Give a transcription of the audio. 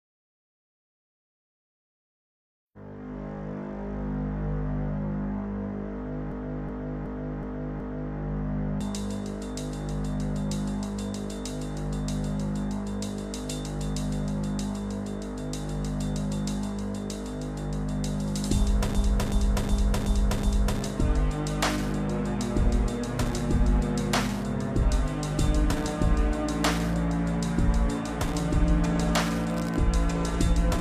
(no speech)